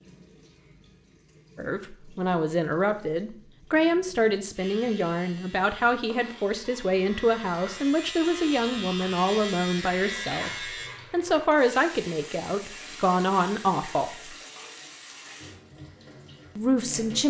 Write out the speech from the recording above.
When I was interrupted, Graham started spinning a yarn about how he had forced his way into a house in which there was a young woman all alone by herself, and so far as I could make out, gone on awful. Roofs and chimneys